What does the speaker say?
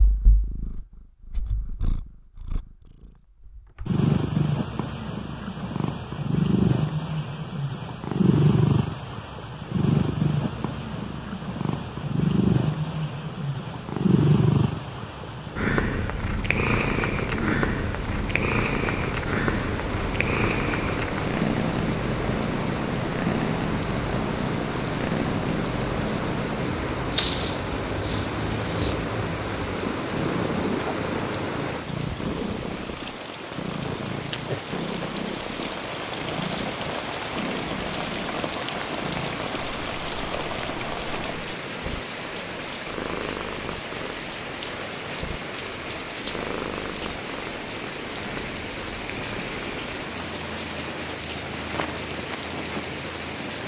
(no speech)